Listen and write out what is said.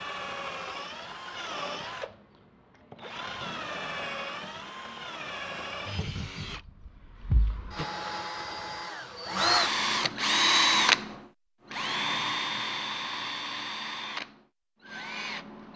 (no speech)